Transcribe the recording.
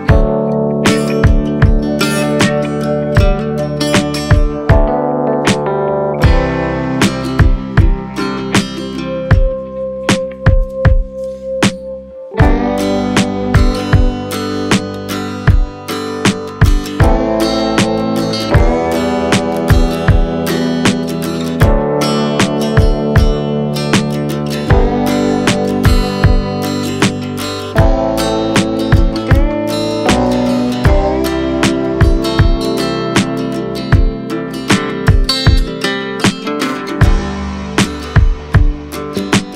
(no speech)